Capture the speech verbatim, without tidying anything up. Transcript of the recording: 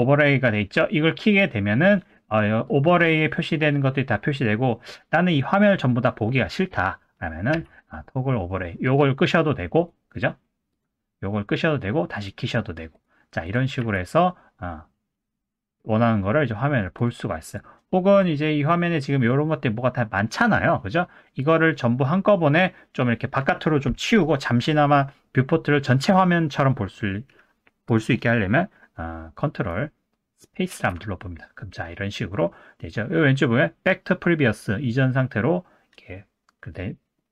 오버레이가 돼 있죠. 이걸 키게 되면은 어, 오버레이에 표시되는 것들이 다 표시되고 나는 이 화면을 전부 다 보기가 싫다 라면은 아, 토글 오버레이 요걸 끄셔도 되고, 그죠? 요걸 끄셔도 되고 다시 키셔도 되고, 자 이런 식으로 해서 어, 원하는 거를 이제 화면을 볼 수가 있어요. 혹은 이제 이 화면에 지금 이런 것들이 뭐가 다 많잖아요, 그죠? 이거를 전부 한꺼번에 좀 이렇게 바깥으로 좀 치우고 잠시나마 뷰포트를 전체 화면처럼 볼 수 볼 수 있게 하려면 어, 컨트롤 스페이스를 한번 눌러봅니다. 그럼 자 이런 식으로 되죠. 왼쪽 보면 Back to Previous 이전 상태로 이렇게 그대